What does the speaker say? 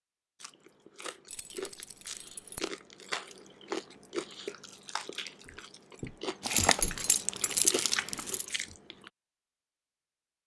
(no speech)